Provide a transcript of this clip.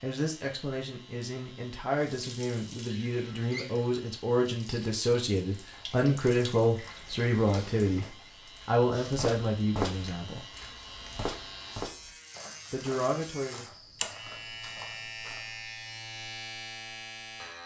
as this explanation is in entire disagreement with the view that the dream owes its origin to dissociated, uncritical cerebral activity. I will emphasize my view by an example. The derogatory